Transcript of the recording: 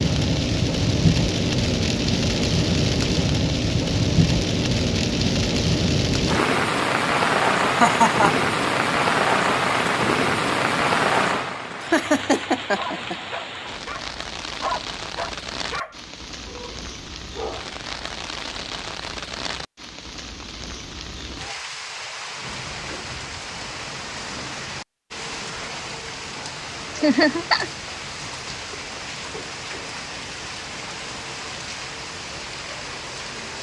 (no speech)